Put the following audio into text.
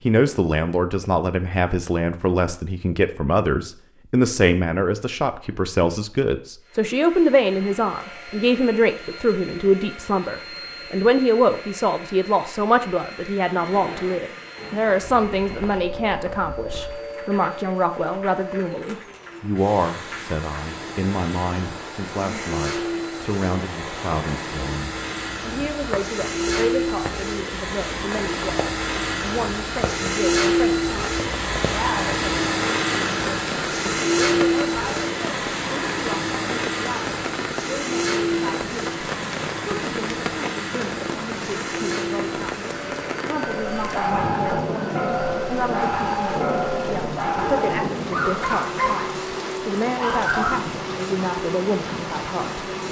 He knows the landlord does not let him have his land for less than he can get from others, in the same manner as the shopkeeper sells his goods. So she opened the vein in his arm, and gave him a drink that threw him into a deep slumber. And when he awoke, he saw that he had lost so much blood that he had not long to live. "There are some things that money can't accomplish," remarked young Rockwell rather gloomily. "You are," said I, "in my mind, since last night, surrounded with cloud and storm." And here was laid to rest the greatest heart that England had known for many a day, and one whose fame had gained no friendly time. Crumpled his mop of white hair slowly, and out of the pink mud of his yellow, took an attitude both tart and quiet, for the man without compassion is the knife of a woman without heart.